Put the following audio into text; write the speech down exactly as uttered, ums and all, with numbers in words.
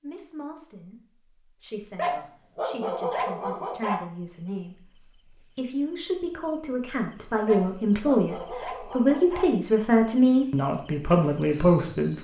Miss Marston, she said, she had just heard Missus Turnbull use her name, if you should be called to account by your employer, will you please refer to me? Not be publicly posted.